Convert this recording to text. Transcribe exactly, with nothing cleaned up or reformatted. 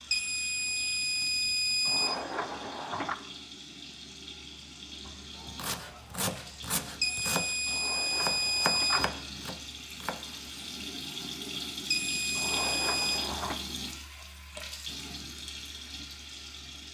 (no speech)